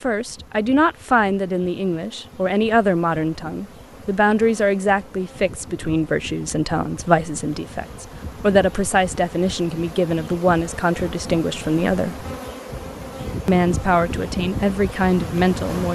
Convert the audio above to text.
First, I do not find that in the English, or any other modern tongue, the boundaries are exactly fixed between virtues and talents, vices and defects, or that a precise definition can be given of the one as contradistinguished from the other. Man's power to attain every kind of mental,